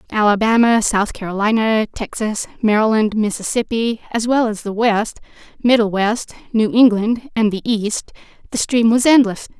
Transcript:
Alabama, South Carolina, Texas, Maryland, Mississippi, as well as the West, Middle West, New England, and the East, the stream was endless.